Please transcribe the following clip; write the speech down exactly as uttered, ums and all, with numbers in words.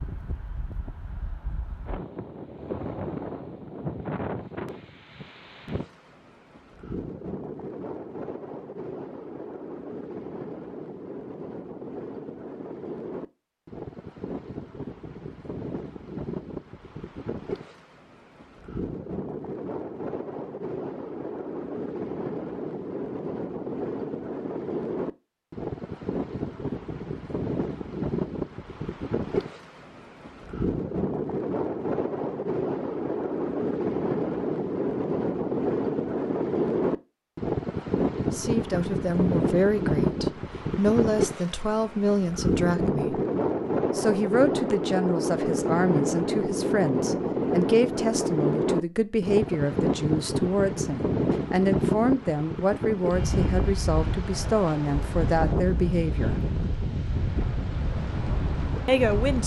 Received out of them were very great, no less than twelve millions of drachmae. So he wrote to the generals of his armies and to his friends, and gave testimony to the good behavior of the Jews towards him, and informed them what rewards he had resolved to bestow on them for that their behavior. Ego wins.